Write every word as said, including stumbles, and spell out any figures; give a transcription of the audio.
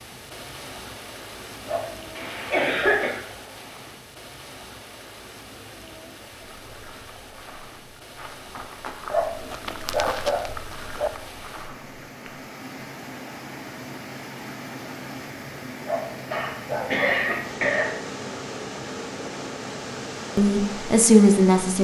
As soon as the necessary